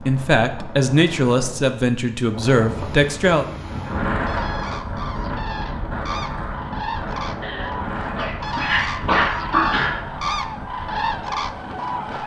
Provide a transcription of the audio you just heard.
In fact, as naturalists have ventured to observe, dextrality